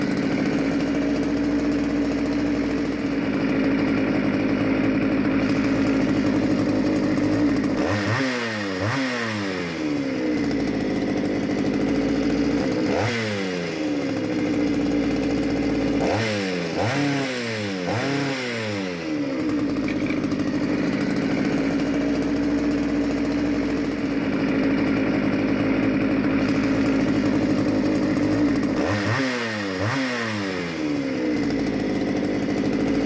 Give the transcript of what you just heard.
(no speech)